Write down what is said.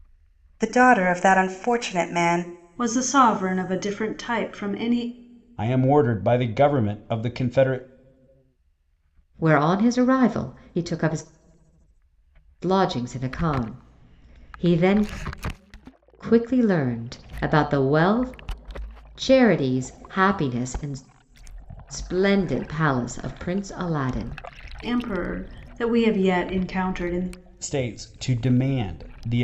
The daughter of that unfortunate man was a sovereign of a different type from any. I am ordered by the government of the Confederate. Where on his arrival he took up his lodgings in a khan. He then quickly learned about the wealth, charities, happiness, and splendid palace of Prince Aladdin, emperor that we have yet encountered in states, to demand the